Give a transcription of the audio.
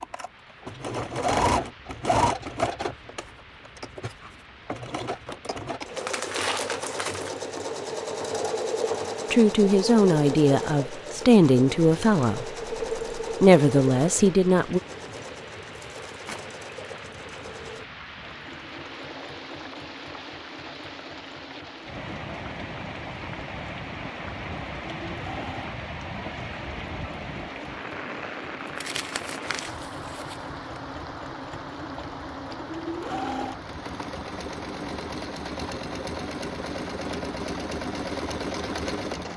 True to his own idea of standing to a fellow. Nevertheless, he did not